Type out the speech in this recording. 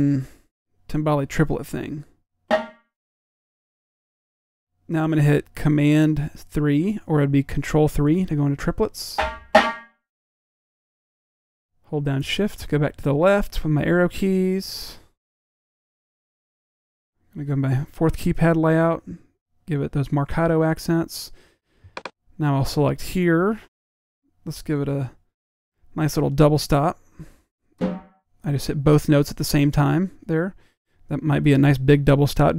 timbale triplet thing. Now I'm going to hit Command 3, or it'd be Control 3 to go into triplets. Hold down Shift, go back to the left with my arrow keys. I'm going to go to my 4th keypad layout, give it those marcato accents. Now I'll select here. Let's give it a nice little double stop. I just hit both notes at the same time there. That might be a nice big double stop.